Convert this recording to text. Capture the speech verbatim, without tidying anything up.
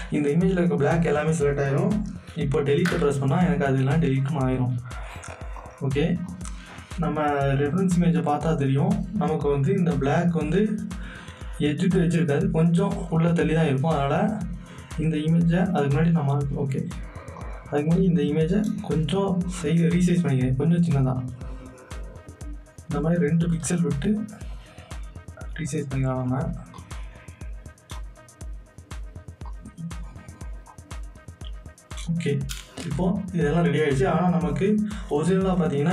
இந்த இமேஜில் இருக்க பிளாக் எல்லாமே செலக்ட் ஆகிடும். இப்போ டெலீட்டை ப்ரெஸ் பண்ணால் எனக்கு அதெல்லாம் டெலீட்டும் ஆயிரும். ஓகே, நம்ம ரெஃபரன்ஸ் இமேஜை பார்த்தா தெரியும் நமக்கு வந்து இந்த பிளாக் வந்து எட்ஜுக்கு வச்சுருக்காது, கொஞ்சம் உள்ளே தள்ளி தான் இருக்கும். அதனால் இந்த இமேஜை அதுக்கு முன்னாடி நம்ம ஓகே அதுக்கு முன்னாடி இந்த இமேஜை கொஞ்சம் சை ரீசைஸ் பண்ணிக்கிறேன், கொஞ்சம் சின்னதாக இந்த மாதிரி ரெண்டு பிக்சல் விட்டு ரீசைஸ் பண்ணிக்கலாம். நம்ம ஓகே, இப்போது இதெல்லாம் ரெடி ஆகிடுச்சு. ஆனால் நமக்கு ஒரிஜினலாக பார்த்தீங்கன்னா